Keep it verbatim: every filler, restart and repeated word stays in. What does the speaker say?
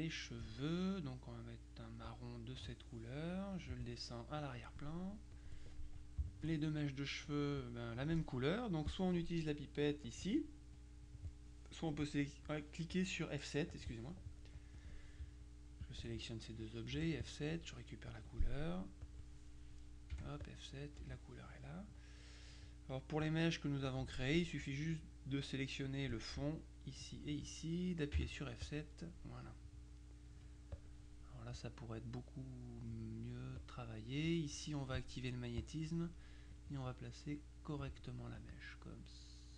Les cheveux, donc on va mettre un marron de cette couleur, je le descends à l'arrière-plan. Les deux mèches de cheveux, ben, la même couleur, donc soit on utilise la pipette ici, soit on peut cliquer sur F sept, excusez-moi. Je sélectionne ces deux objets, F sept, je récupère la couleur. Hop, F sept, la couleur est là. Alors pour les mèches que nous avons créées, il suffit juste de sélectionner le fond, ici et ici, d'appuyer sur F sept, voilà. Alors là, ça pourrait être beaucoup mieux travaillé. Ici, on va activer le magnétisme et on va placer correctement la mèche, comme